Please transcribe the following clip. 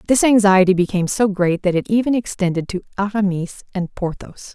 This anxiety became so great that it even extended to Aramis and Porthos.